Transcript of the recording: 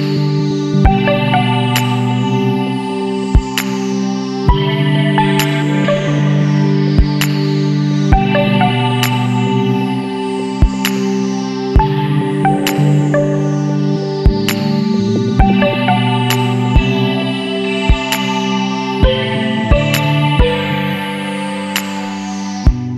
(no speech)